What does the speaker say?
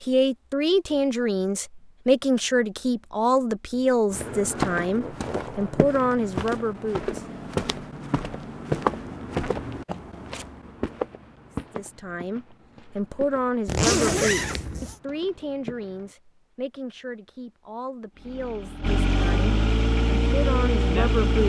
He ate 3 tangerines, making sure to keep all the peels this time, and put on his rubber boots. With 3 tangerines, making sure to keep all the peels this time, and put on his rubber boots.